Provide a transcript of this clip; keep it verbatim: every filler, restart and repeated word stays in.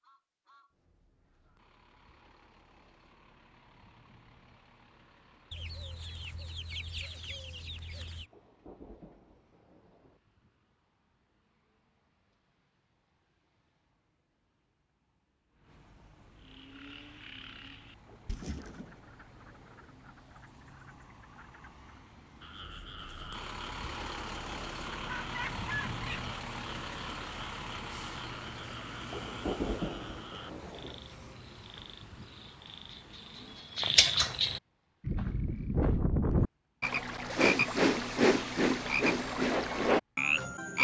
(no speech)